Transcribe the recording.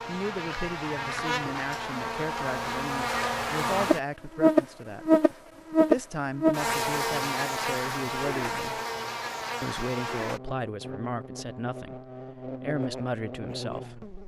He knew the rapidity of decision and action that characterized his enemies, and resolved to act with reference to that. This time, the musketeers had an adversary who was worthy of him. He was waiting for a reply to his remark, but said nothing. Aramis muttered to himself,